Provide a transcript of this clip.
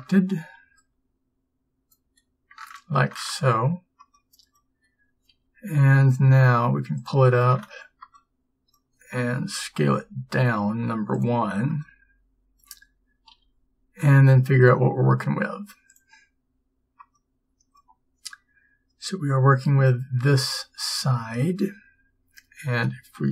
selected like so. And now we can pull it up and scale it down, number 1, and then figure out what we're working with. So we are working with this side, and if we